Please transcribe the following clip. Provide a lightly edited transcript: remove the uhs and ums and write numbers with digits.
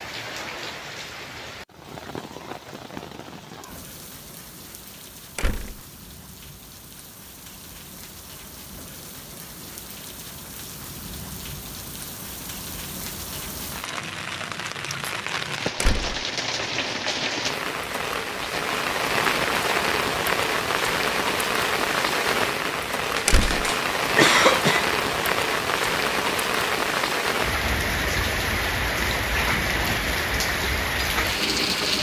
(no speech)